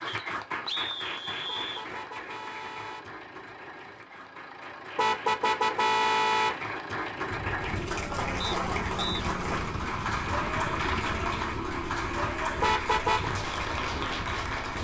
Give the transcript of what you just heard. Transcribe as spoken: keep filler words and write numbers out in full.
(no speech)